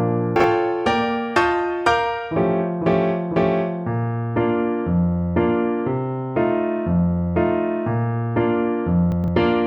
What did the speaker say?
(no speech)